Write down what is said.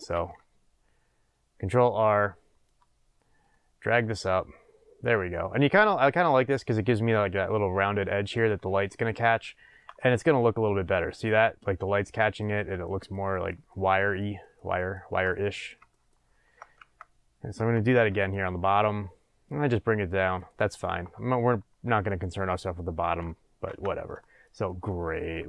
So Control R, drag this up. There we go. And I kind of like this because it gives me like that little rounded edge here that the light's going to catch, and it's going to look a little bit better. See that? Like the light's catching it, and it looks more like wire-ish. And so I'm going to do that again here on the bottom, and I just bring it down. That's fine. We're not going to concern ourselves with the bottom, but whatever. So great.